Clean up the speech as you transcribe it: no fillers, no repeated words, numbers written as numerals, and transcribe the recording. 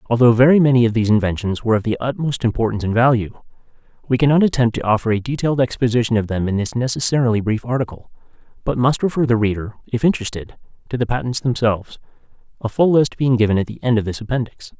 Although very many of these inventions were of the utmost importance and value, we cannot attempt to offer a detailed exposition of them in this necessarily brief article, but must refer the reader, if interested, to the patents themselves, a full list being given at the end of this appendix.